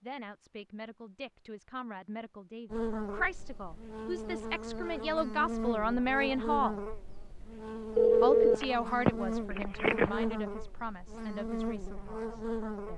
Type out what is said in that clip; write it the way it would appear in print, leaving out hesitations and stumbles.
Then out spake Medical Dick to his comrade Medical Davy. Christicle, who's this excrement yellow gospeler on the Marion Hall? All could see how hard it was for him to be reminded of his promise and of his recent loss.